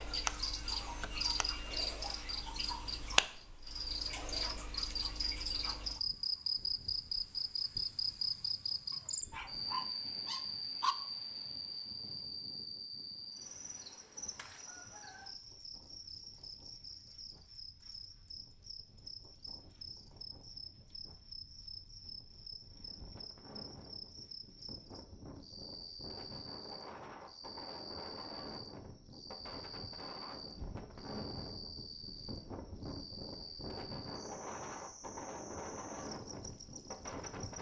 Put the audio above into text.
(no speech)